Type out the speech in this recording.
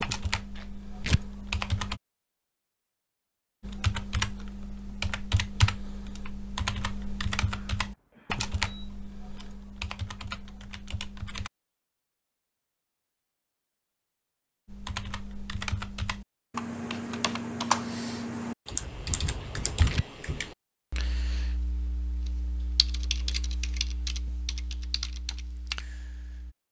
(no speech)